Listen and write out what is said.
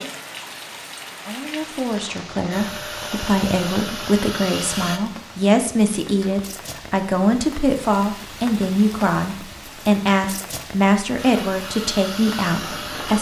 "Only a forester, Clara," replied Edward, with a grave smile. "Yes, Missy Edith, I go into pitfall, and then you cry, and ask Master Edward to take me out.